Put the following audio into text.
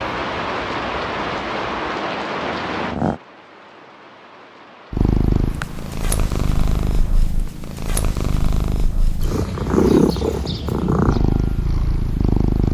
(no speech)